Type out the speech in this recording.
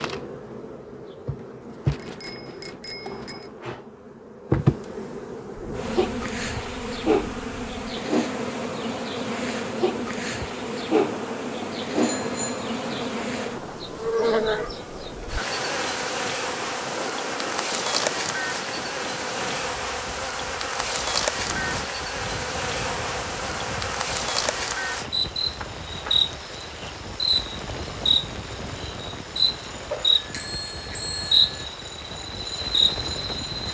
(no speech)